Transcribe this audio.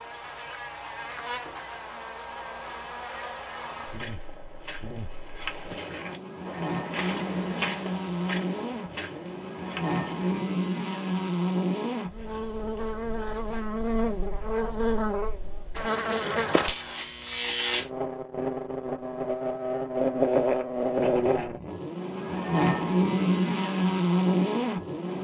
(no speech)